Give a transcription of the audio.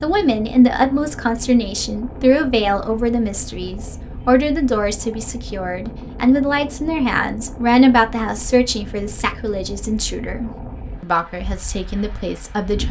The women, in the utmost consternation, threw a veil over the mysteries, ordered the doors to be secured, and with lights in their hands, ran about the house searching for the sacrilegious intruder. Knickerbocker has taken the place of the